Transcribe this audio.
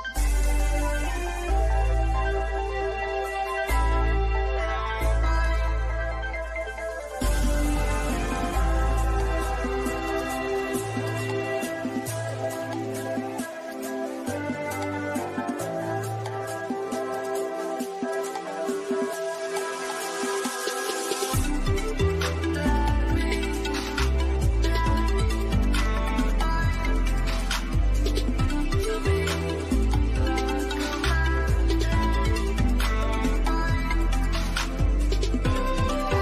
(no speech)